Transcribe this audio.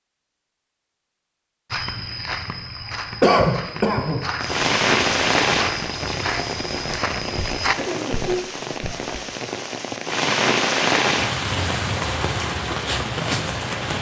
(no speech)